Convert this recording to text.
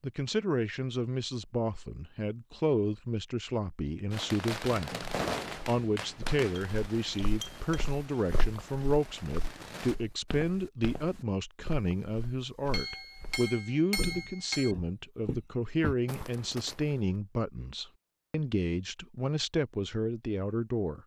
The considerations of Mrs. Boffin had clothed Mr. Sloppy in a suit of black, on which the tailor had received personal direction from Rokesmith to expend the utmost cunning of his art, with a view to the concealment of the cohering and sustaining buttons. Engaged, when a step was heard at the outer door.